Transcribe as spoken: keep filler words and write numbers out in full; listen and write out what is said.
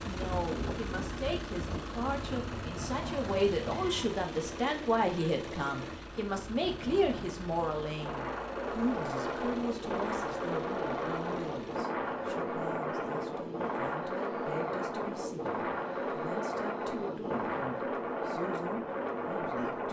No, he must take his departure in such a way that all should understand why he had come. He must make clear his moral aim. Humans, curious to message their will on words. Shook hands, asked to look round, begged us to be seated, and then stepped to a door called Susan, I was like